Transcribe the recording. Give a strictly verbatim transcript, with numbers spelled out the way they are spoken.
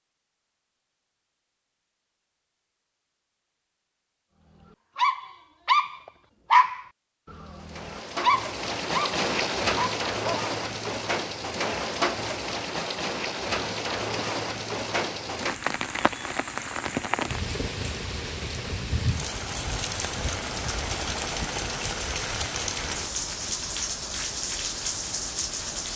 (no speech)